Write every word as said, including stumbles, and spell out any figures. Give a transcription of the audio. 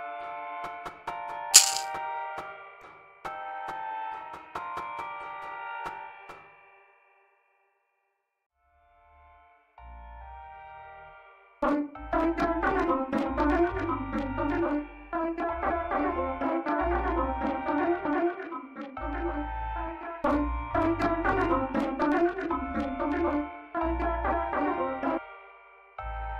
(no speech)